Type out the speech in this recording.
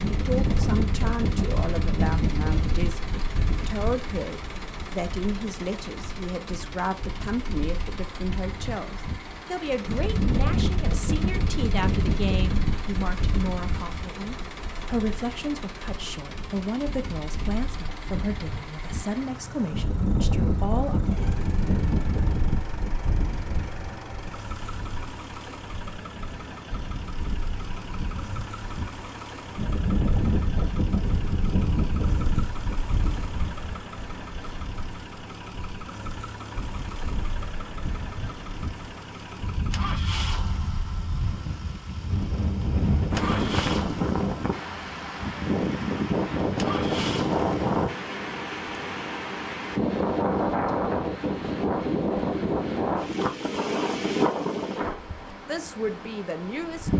took some time to Oliver Bowman-Disc told her that in his letters he had described the company at the different hotels. "There'll be a great gnashing of senior teeth after the game," remarked Nora confidently. Her reflections were cut short, for one of the girls glanced up from her digging with a sudden exclamation which drew all up. This would be the newest